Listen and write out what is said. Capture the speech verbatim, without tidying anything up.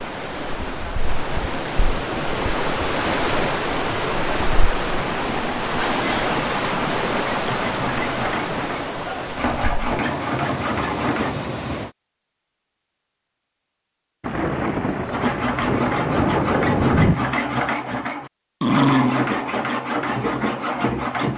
(no speech)